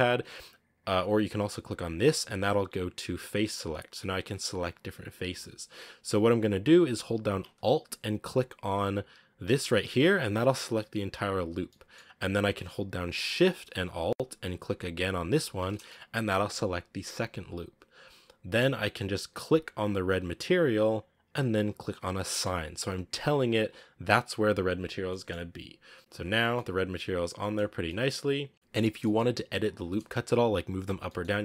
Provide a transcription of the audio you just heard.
pad. Or you can also click on this and that'll go to face select. So now I can select different faces. So what I'm going to do is hold down Alt and click on this right here, and that'll select the entire loop. And then I can hold down Shift and Alt and click again on this one, and that'll select the second loop. Then I can just click on the red material and then click on Assign. So I'm telling it that's where the red material is going to be. So now the red material is on there pretty nicely. And if you wanted to edit the loop cuts at all, like move them up or down,